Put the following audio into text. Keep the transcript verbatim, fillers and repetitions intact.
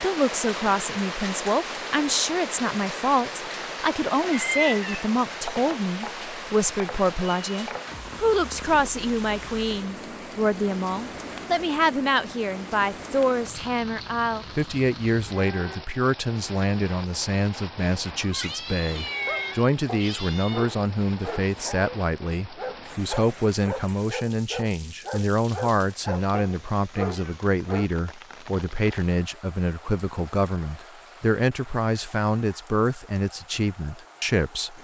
Don't look so cross at me, Prince Wolf. I'm sure it's not my fault. I could only say what the monk told me," whispered poor Pelagia. "Who looks cross at you, my queen?" roared the Amal. "Let me have him out here, and by Thor's hammer I'll—" Fifty-eight years later, the Puritans landed on the sands of Massachusetts Bay. Joined to these were numbers on whom the faith sat lightly, whose hope was in commotion and change, in their own hearts and not in the promptings of a great leader or the patronage of an equivocal government. Their enterprise found its birth and its achievement. Ships,